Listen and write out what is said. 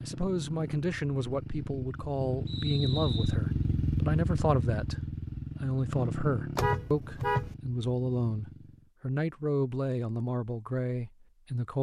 I suppose my condition was what people would call being in love with her, but I never thought of that. I only thought of her. I woke and was all alone. Her night robe lay on the marble gray in the cold.